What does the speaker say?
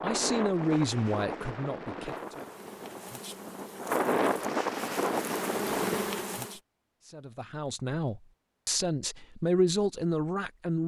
I see no reason why it could not be kept out of the house now. Scent may result in the rack and